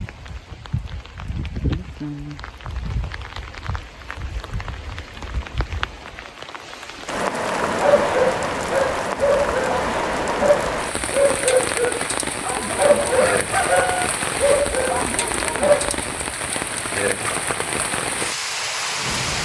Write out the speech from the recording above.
(no speech)